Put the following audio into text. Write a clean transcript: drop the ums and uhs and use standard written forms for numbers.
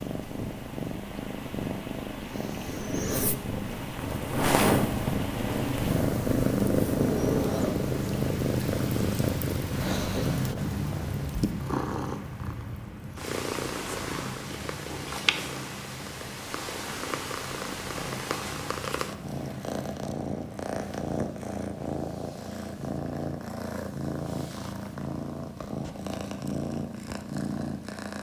(no speech)